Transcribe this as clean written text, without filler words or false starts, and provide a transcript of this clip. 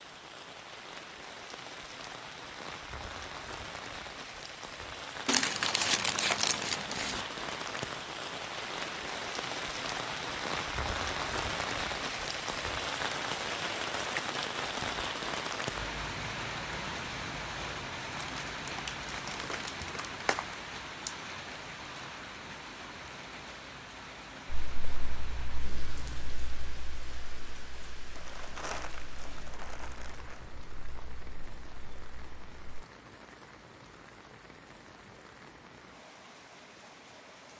(no speech)